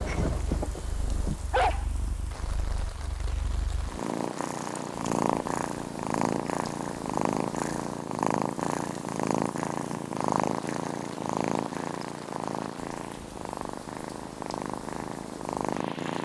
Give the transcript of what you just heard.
(no speech)